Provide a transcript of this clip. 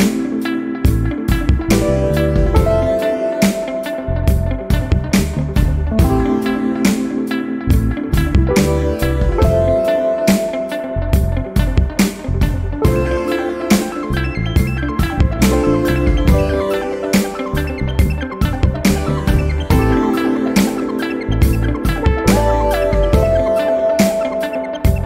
(no speech)